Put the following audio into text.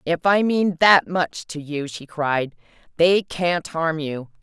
"If I mean that much to you," she cried, "they can't harm you.